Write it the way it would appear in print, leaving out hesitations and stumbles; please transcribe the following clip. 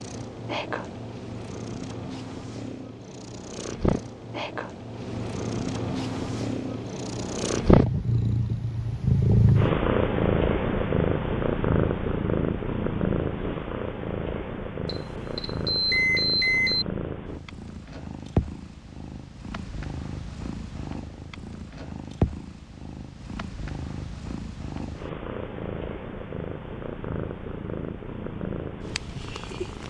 Ecco. Ecco.